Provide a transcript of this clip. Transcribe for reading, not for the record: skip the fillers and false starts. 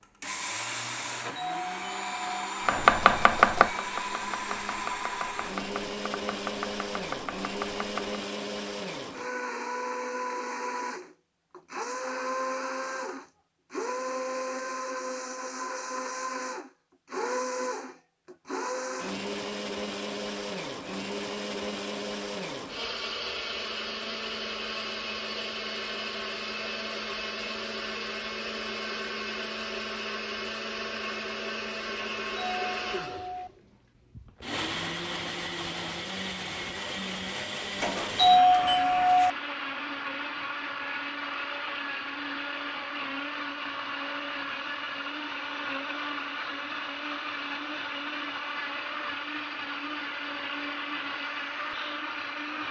(no speech)